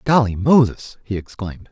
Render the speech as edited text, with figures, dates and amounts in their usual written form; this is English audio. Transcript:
"Golly Moses!" he exclaimed.